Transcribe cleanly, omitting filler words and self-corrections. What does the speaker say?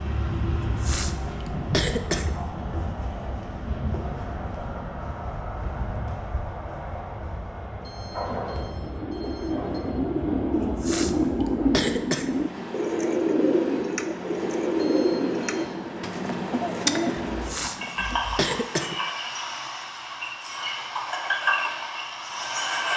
(no speech)